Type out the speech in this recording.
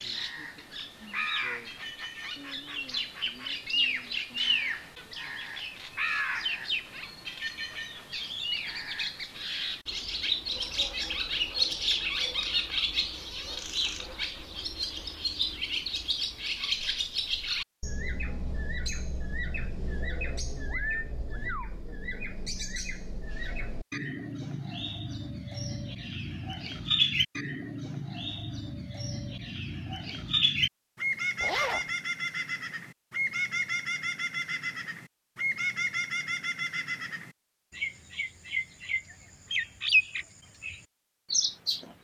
(no speech)